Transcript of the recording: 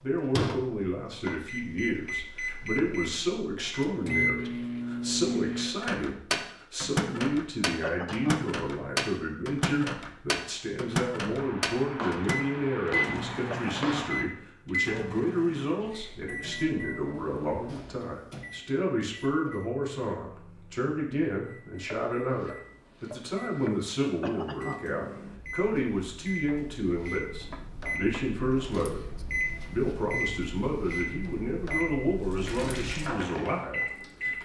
Their work only lasted a few years, but it was so extraordinary, so exciting, so new to the idea of a life of adventure that it stands out more important than many an era in this country's history, which had greater results and extended over a long time. Still, he spurred the horse on, turned again, and shot another. At the time when the Civil War broke out, Cody was too young to enlist, fishing for his mother. Bill promised his mother that he would never go to war as long as she was alive.